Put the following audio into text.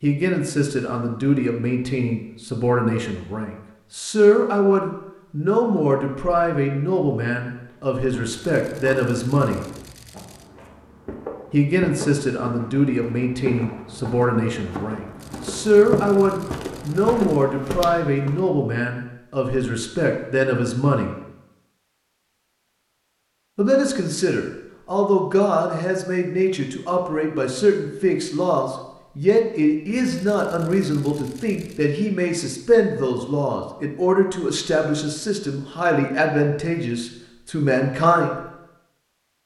He again insisted on the duty of maintaining subordination of rank. "Sir, I would no more deprive a nobleman of his respect than of his money." He again insisted on the duty of maintaining subordination of rank. "Sir, I would no more deprive a nobleman of his respect than of his money." But let us consider, although God has made nature to operate by certain fixed laws, yet it is not unreasonable to think that he may suspend those laws in order to establish a system highly advantageous to mankind.